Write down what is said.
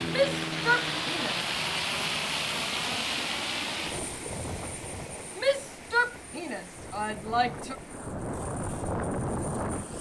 Mr. Penis, I'd like to...